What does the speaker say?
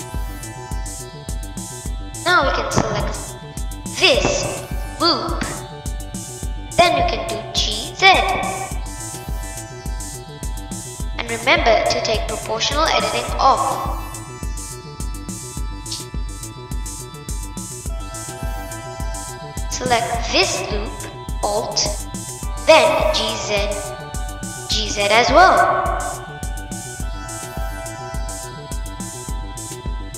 Now we can select this loop. Then you can do GZ. And remember to take proportional editing off. Select this loop, Alt, then GZ as well.